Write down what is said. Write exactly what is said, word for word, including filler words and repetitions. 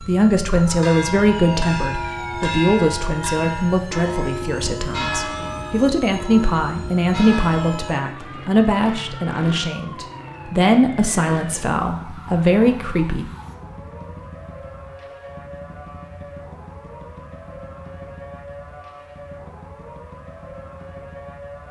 The youngest twin sailor was very good-tempered, but the oldest twin sailor can look dreadfully fierce at times. He looked at Anthony Pye, and Anthony Pye looked back, unabashed and unashamed. Then a silence fell, a very creepy,